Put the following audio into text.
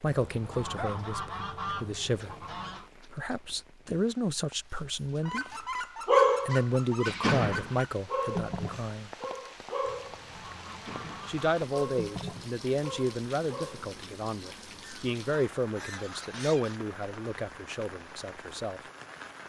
Michael came close to her and whispered, with a shiver, "Perhaps there is no such person, Wendy." And then Wendy would have cried if Michael had not been crying. She died of old age, and at the end she had been rather difficult to get on with, being very firmly convinced that no one knew how to look after children except herself.